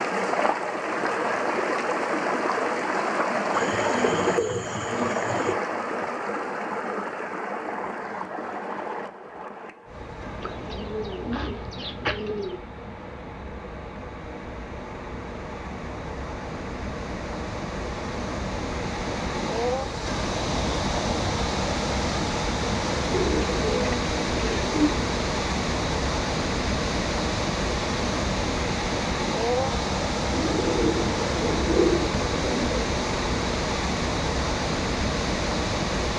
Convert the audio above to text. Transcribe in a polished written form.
(no speech)